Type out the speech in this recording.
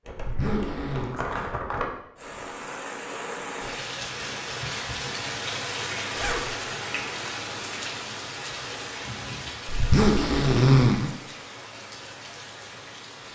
(no speech)